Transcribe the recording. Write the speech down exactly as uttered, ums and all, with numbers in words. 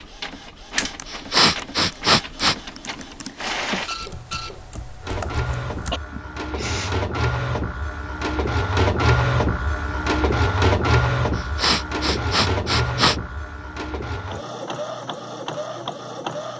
(no speech)